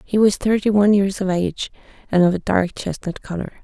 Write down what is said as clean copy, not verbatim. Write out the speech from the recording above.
He was 31 years of age and of a dark chestnut color.